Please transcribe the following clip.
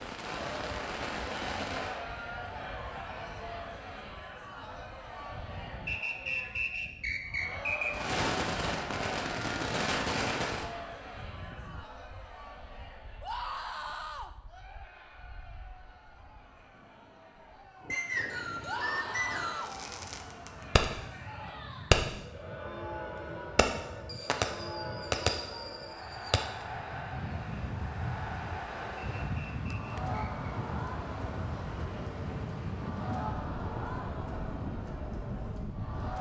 (no speech)